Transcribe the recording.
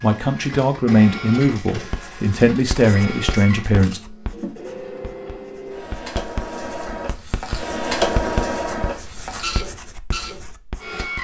My country dog remained immovable, intently staring at this strange appearance.